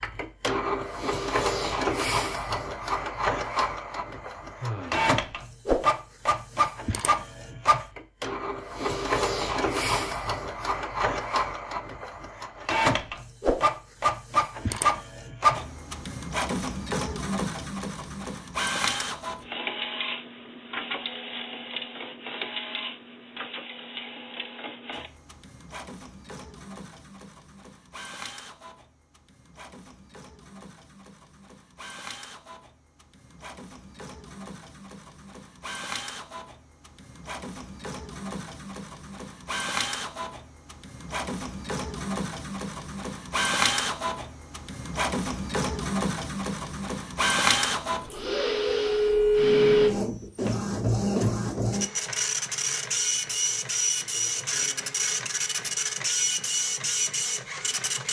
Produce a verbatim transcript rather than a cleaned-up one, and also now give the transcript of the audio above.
(no speech)